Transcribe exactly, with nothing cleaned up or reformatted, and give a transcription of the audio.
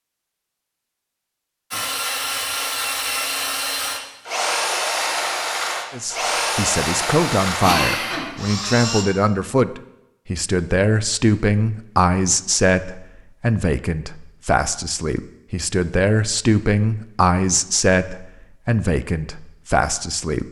He set his coat on fire. When he trampled it underfoot, he stood there, stooping, eyes set and vacant, fast asleep. He stood there, stooping, eyes set and vacant, fast asleep.